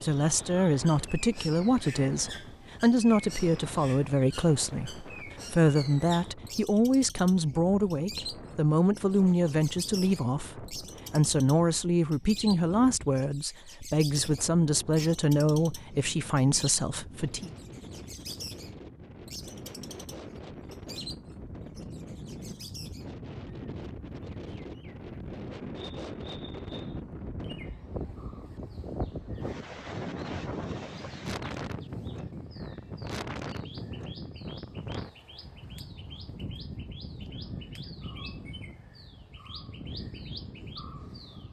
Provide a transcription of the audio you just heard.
Sir Leicester is not particular what it is, and does not appear to follow it very closely. Further than that, he always comes broad awake the moment Volumnia ventures to leave off, and sonorously repeating her last words, begs with some displeasure to know if she finds herself fatigued.